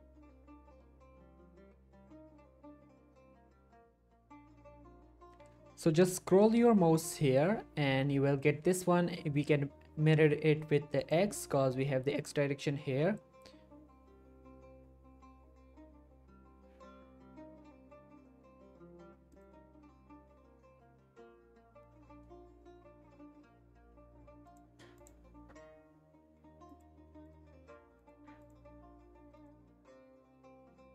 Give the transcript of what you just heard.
So just scroll your mouse here and you will get this one. We can mirror it with the X because we have the X direction here.